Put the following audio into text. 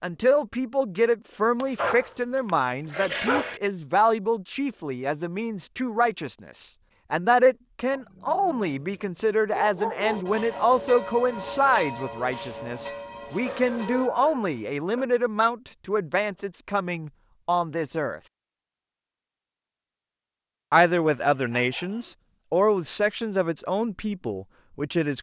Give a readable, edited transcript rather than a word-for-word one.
until people get it firmly fixed in their minds that peace is valuable chiefly as a means to righteousness, and that it can only be considered as an end when it also coincides with righteousness, we can do only a limited amount to advance its coming on this earth. Either with other nations, or with sections of its own people, which it is